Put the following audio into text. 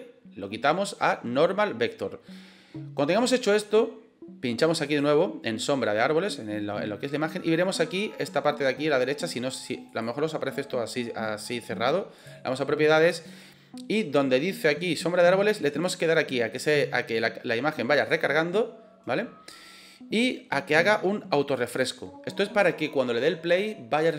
lo quitamos a Normal Vector. Cuando tengamos hecho esto, pinchamos aquí de nuevo en sombra de árboles, en lo que es la imagen, y veremos aquí, esta parte de aquí a la derecha, si a lo mejor os aparece esto así cerrado. Vamos a propiedades y donde dice aquí sombra de árboles, le tenemos que dar aquí a que la imagen vaya recargando, ¿vale? Y a que haga un autorrefresco. Esto es para que cuando le dé el play vaya